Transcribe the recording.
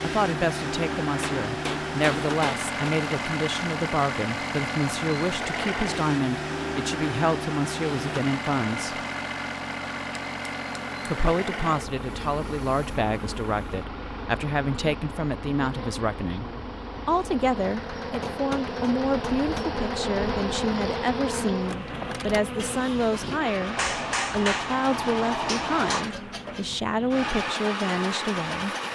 I thought it best to take them, monsieur. Nevertheless, I made it a condition of the bargain that if monsieur wished to keep his diamond, it should be held till monsieur was again in funds. Capelli deposited a tolerably large bag as directed, after having taken from it the amount of his reckoning. Altogether, it formed a more beautiful picture than she had ever seen, but as the sun rose higher, and the clouds were left behind, the shadowy picture vanished away.